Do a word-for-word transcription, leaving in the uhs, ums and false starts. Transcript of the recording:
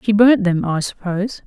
He burnt them, I suppose.